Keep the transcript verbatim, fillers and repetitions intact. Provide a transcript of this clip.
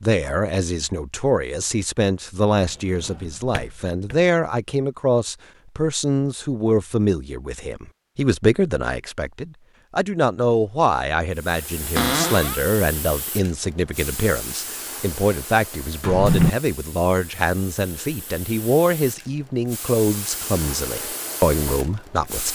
There, as is notorious, he spent the last years of his life, and there I came across persons who were familiar with him. He was bigger than I expected. I do not know why I had imagined him slender and of insignificant appearance. In point of fact, he was broad and heavy, with large hands and feet, and he wore his evening clothes clumsily. Drawing room notwithstanding.